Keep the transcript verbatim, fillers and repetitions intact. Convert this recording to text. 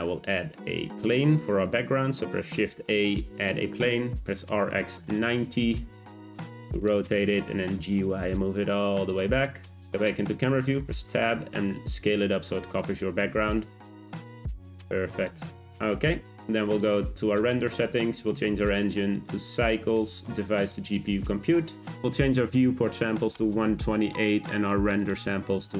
I will add a plane for our background. So press Shift A, add a plane, press R X ninety to rotate it, and then G U I, move it all the way back. Go back into camera view, press Tab and scale it up so it covers your background. Perfect. Okay, and then we'll go to our render settings. We'll change our engine to cycles, device to G P U compute. We'll change our viewport samples to one twenty-eight and our render samples to